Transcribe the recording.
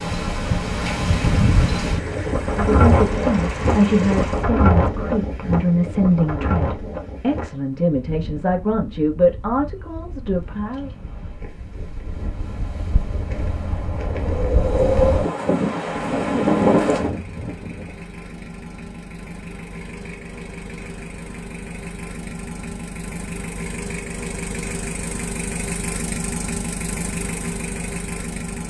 As you heard, getting a creak under an ascending tread. Excellent imitations, I grant you, but articles de parole?